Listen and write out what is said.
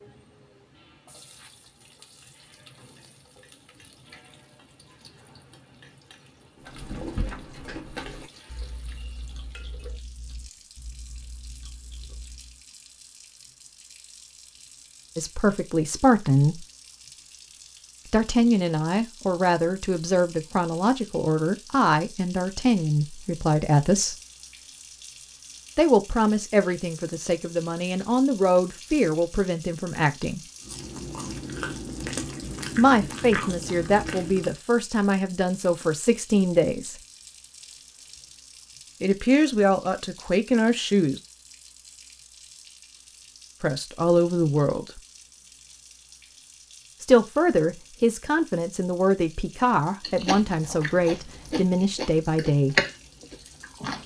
Is perfectly Spartan. D'Artagnan and I, or rather, to observe the chronological order, I and D'Artagnan, replied Athos. They will promise everything for the sake of the money, and on the road fear will prevent them from acting. My faith, monsieur, that will be the first time I have done so for 16 days. It appears we all ought to quake in our shoes. Pressed all over the world. Still further, his confidence in the worthy Picard, at one time so great, diminished day by day.